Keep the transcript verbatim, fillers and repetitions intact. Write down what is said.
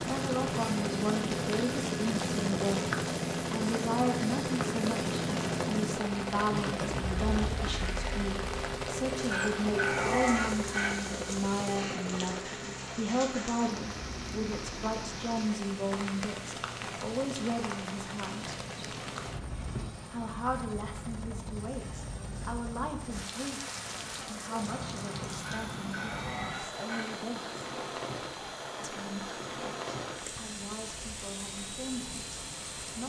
Bellerophon was one of the greatest leaders in Gaul, and desired nothing so much as some valiant and beneficent speed, such as would make all mankind admire and love. He held the Bible, with its bright gems and golden bits, always ready in his hand. How hard a lesson it is to wait! Our life is brief, and how much of it is spent in us only a bit. Time, how wise people have informed us, not